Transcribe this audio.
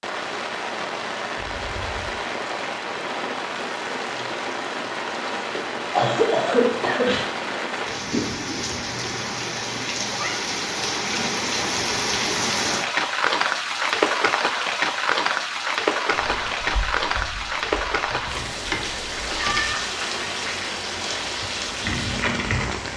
(no speech)